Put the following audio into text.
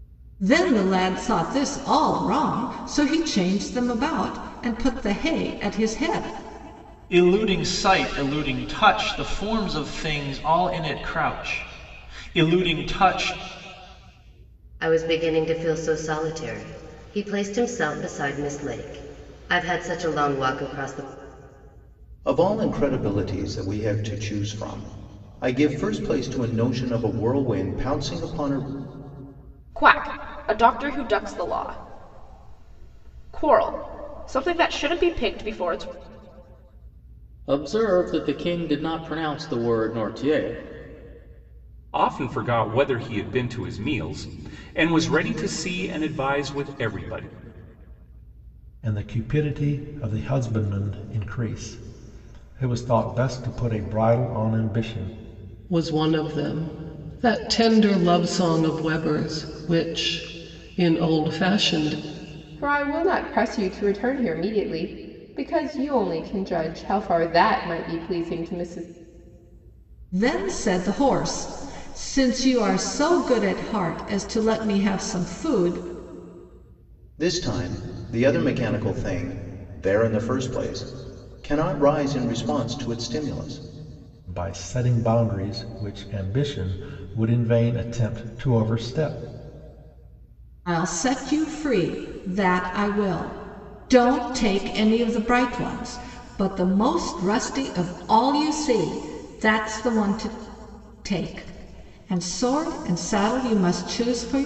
Then the lad thought this all wrong, so he changed them about, and put the hay at his head. Eluding sight, eluding touch, the forms of things all in it crouch. Eluding touch. I was beginning to feel so solitary. He placed himself beside Miss Lake. I've had such a long walk across the... Of all incredibilities that we have to choose from, I give first place to a notion of a whirlwind pouncing upon a... Quack, a doctor who ducks the law. Quarrel, something that shouldn't be picked before it's... Observe that the king did not pronounce the word Nortier. Often forgot whether he had been to his meals, and was ready to see and advise with everybody. And the cupidity of the husbandman increase. It was thought best to put a bridle on ambition. Was one of them, that tender love song of Weber's, which, in old-fashioned... For I will not press you to return here immediately, because you only can judge how far that might be pleasing to Mrs. Then said the horse, since you are so good at heart as to let me have some food... This time, the other mechanical thing, there in the first place, cannot rise in response to its stimulus. By setting boundaries which ambition would in vain attempt to overstep. I'll set you free, that I will. Don't take any of the bright ones, but the most rusty of all you see, that's the one to take. And sword and saddle you must choose for